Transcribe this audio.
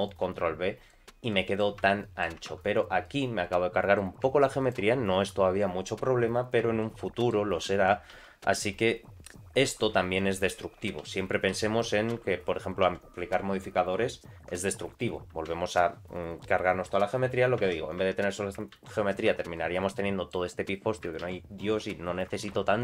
control V y me quedo tan ancho. Pero aquí me acabo de cargar un poco la geometría, no es todavía mucho problema, pero en un futuro lo será. Así que esto también es destructivo. Siempre pensemos en que, por ejemplo, aplicar modificadores es destructivo. Volvemos a cargarnos toda la geometría. Lo que digo, en vez de tener solo esta geometría, terminaríamos teniendo todo este pifostio que no hay Dios y no necesito tanto.